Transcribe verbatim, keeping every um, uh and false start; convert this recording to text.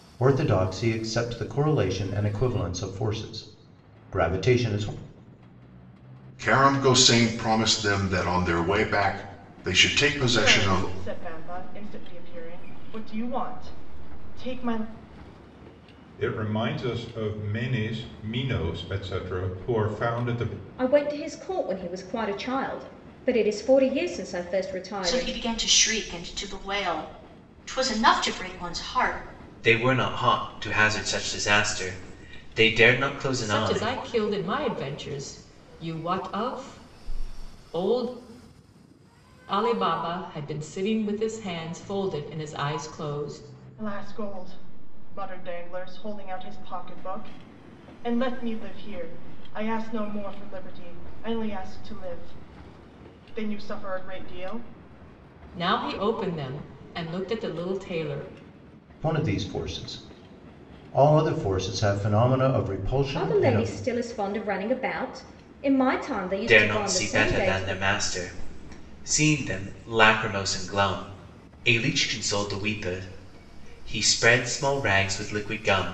Orthodoxy accepts the correlation and equivalence of forces. Gravitation is... Karam Gosain promised them that on their way back, they should take possession of... said Bantha, instantly appearing. What do you want? Take my... It reminds us of Menes, Minos, et cetera, who are found at the... I went to his court when he was quite a child, but it is forty years since I first retired. So he began to shriek and to bewail. 'Twas enough to break one's heart. They were not hot to hazard such disaster. They dared not close an eye. Such as I killed in my adventures. You what of? Old Ali Baba had been sitting with his hands folded and his eyes closed. Alas, gold, muttered Danglars, holding out his pocketbook. And let me live here. I ask no more for liberty. I only ask to live. Then you suffer a great deal? Now he opened them and looked at the little tailor. One of these forces. All other forces have phenomena of repulsion. Are the ladies of... still as fond of running about? In my time they used Dare to go on the see better than their master. Seeing them lachrymose and glum, a leech consoled the weeper. He spread small rags with liquid gum.